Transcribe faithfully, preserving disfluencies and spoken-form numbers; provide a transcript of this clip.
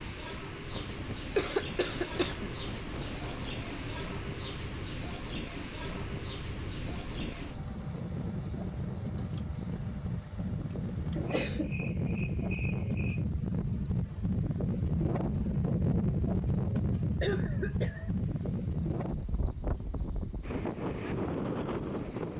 (no speech)